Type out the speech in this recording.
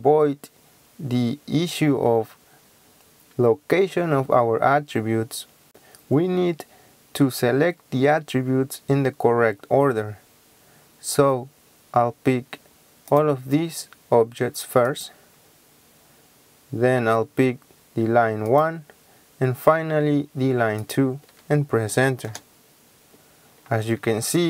avoid the issue of location of our attributes, we need to select the attributes in the correct order. So I'll pick all of these objects first, then I'll pick the line 1 and finally the line 2 and press enter. As you can see,